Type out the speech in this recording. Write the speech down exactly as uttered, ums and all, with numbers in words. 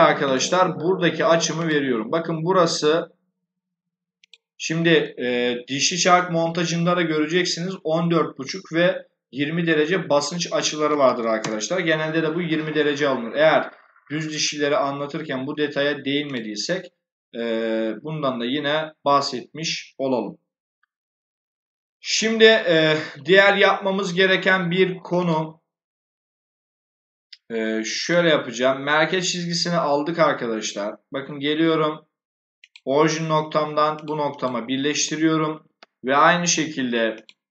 Arkadaşlar buradaki açımı veriyorum. Bakın burası şimdi e, dişli çark montajında da göreceksiniz on dört buçuk ve yirmi derece basınç açıları vardır arkadaşlar. Genelde de bu yirmi derece alınır. Eğer düz dişlileri anlatırken bu detaya değinmediysek e, bundan da yine bahsetmiş olalım. Şimdi e, diğer yapmamız gereken bir konu. Ee, şöyle yapacağım. Merkez çizgisini aldık arkadaşlar. Bakın geliyorum. Orijin noktamdan bu noktama birleştiriyorum. Ve aynı şekilde